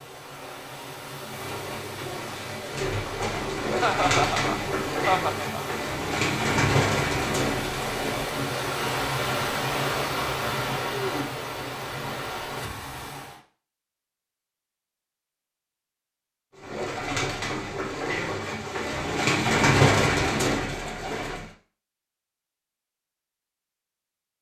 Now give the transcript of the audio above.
(no speech)